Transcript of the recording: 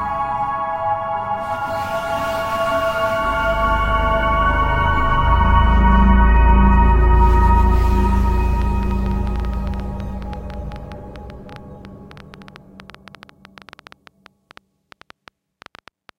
(no speech)